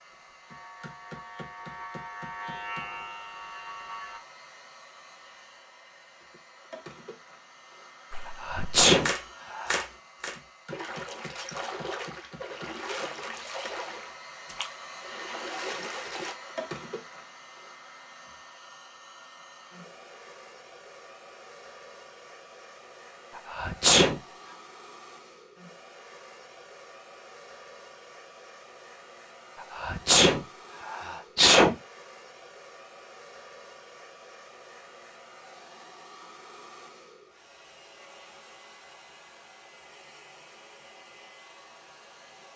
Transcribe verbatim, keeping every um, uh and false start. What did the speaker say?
(no speech)